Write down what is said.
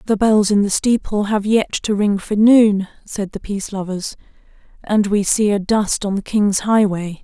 "The bells in the steeple have yet to ring for noon," said the peace lovers, "and we see a dust on the king's highway."